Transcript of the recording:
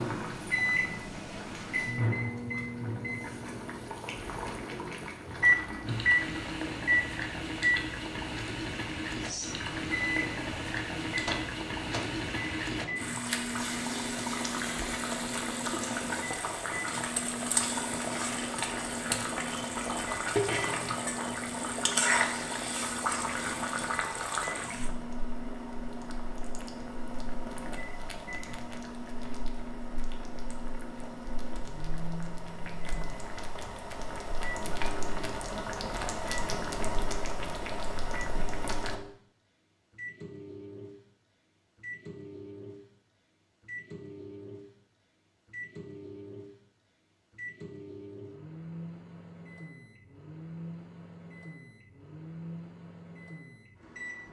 (no speech)